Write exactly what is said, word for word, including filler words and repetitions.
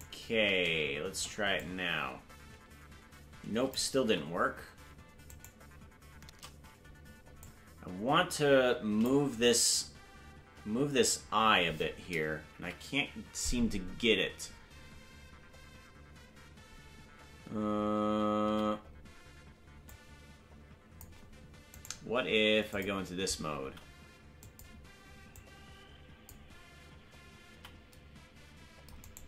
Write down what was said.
Okay, let's try it now. Nope, still didn't work. I want to move this move this eye a bit here, and I can't seem to get it. Uh, what if I go into this mode?